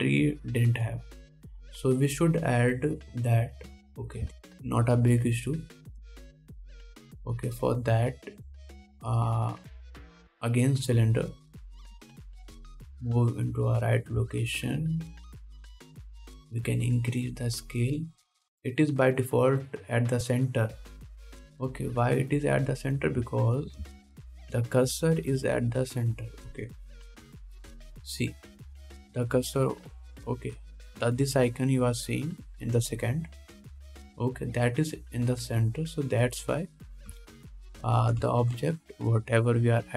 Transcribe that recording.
tree didn't have. So we should add that. Okay, not a big issue. Okay, for that again cylinder, move into a right location. We can increase the scale. It is by default at the center. Okay, why it is at the center? Because the cursor is at the center. Okay, see the cursor. Okay, this icon you are seeing in the second, okay, that is in the center. So that's why the object, whatever we are